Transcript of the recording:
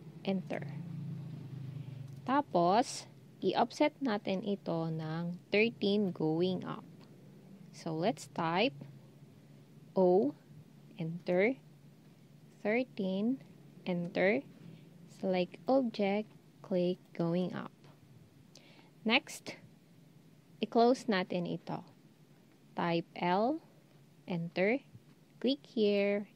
Enter. Tapos, i-offset natin ito ng 13 going up. So, let's type O, enter, 13, enter, select object, click going up. Next, i-close natin ito. Type L, enter, click here,